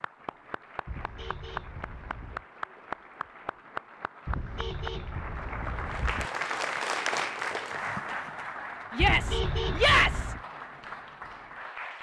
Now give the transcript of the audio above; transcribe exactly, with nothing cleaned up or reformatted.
Yes! Yes!